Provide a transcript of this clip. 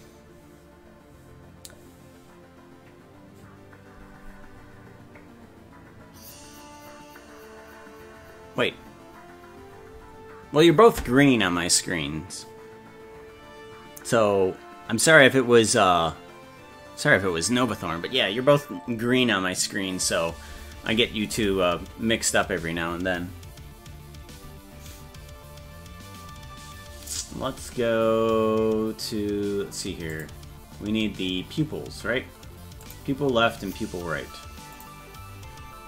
Wait. Well, you're both green on my screens. So, I'm sorry if it was, Novathorn, but yeah, you're both green on my screen, so I get you two mixed up every now and then. Let's go to, let's see here. We need the pupils, right? Pupil left and pupil right.